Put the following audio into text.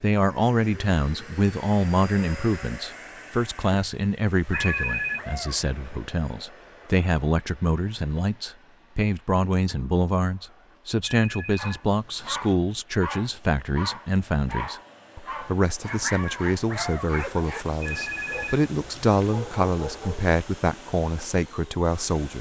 They are already towns with all modern improvements, first class in every particular, as is said of hotels. They have electric motors and lights, paved broadways and boulevards, substantial business blocks, schools, churches, factories, and foundries. The rest of the cemetery is also very full of flowers, but it looks dull and colourless compared with that corner sacred to our soldiers.